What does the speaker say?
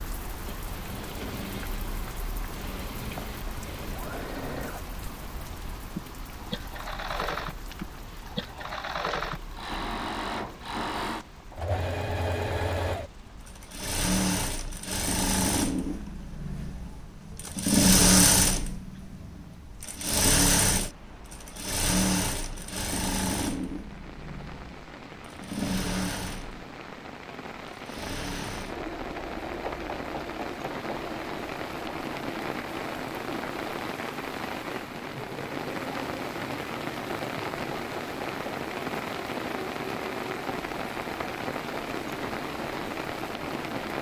(no speech)